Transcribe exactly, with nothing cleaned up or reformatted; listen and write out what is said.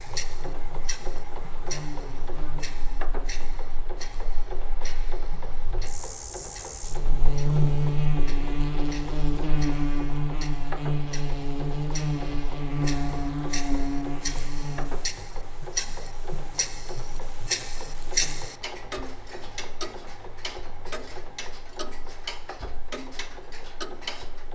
(no speech)